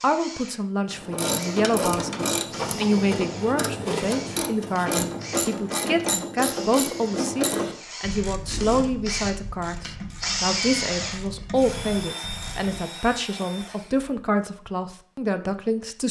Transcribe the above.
I will put some lunch for you in the yellow basket, and you may dig worms for bait in the garden. He put Kit and Kat both on the seat, and he walked slowly beside the cart. Now this apron was all faded, and it had patches on it of different kinds of cloth, their ducklings to